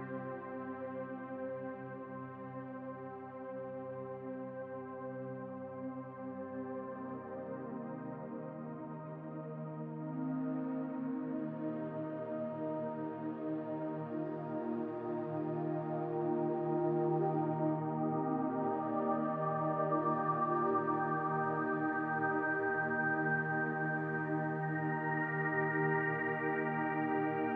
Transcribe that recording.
(no speech)